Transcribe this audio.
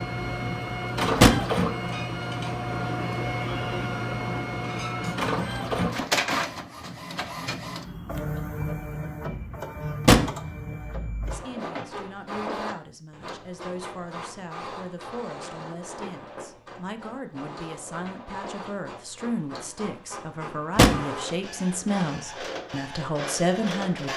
As those farther south where the forests are less dense. My garden would be a silent patch of earth strewn with sticks of a variety of shapes and smells, enough to hold 700